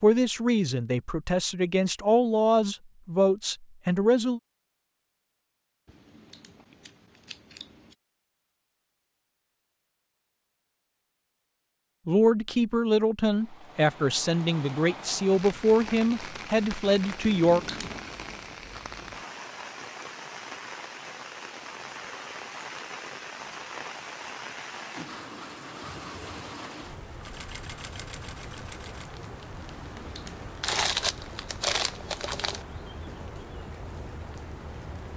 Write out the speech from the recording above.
For this reason, they protested against all laws, votes, and resolutions. Lord Keeper Littleton, after sending the Great Seal before him, had fled to York.